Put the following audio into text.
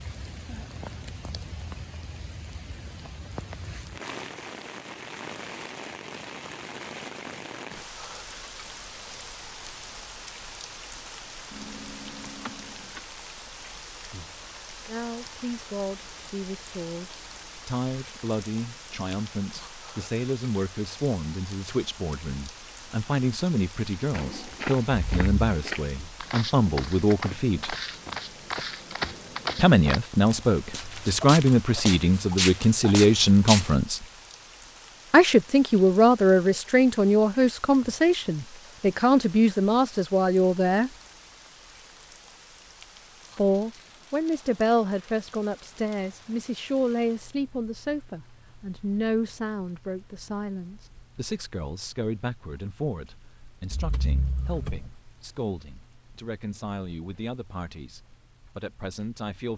Now, please God, be restored. Tired, bloody, triumphant, the sailors and workers swarmed into the switchboard room, and finding so many pretty girls, fell back in an embarrassed way, and fumbled with awkward feet. Kamenev now spoke, describing the proceedings of the reconciliation conference. I should think you were rather a restraint on your host's conversation. They can't abuse the masters while you're there. For, when Mr. Bell had first gone upstairs, Mrs. Shaw lay asleep on the sofa, and no sound broke the silence. The 6 girls scurried backward and forward, instructing, helping, scolding, to reconcile you with the other parties. But at present I feel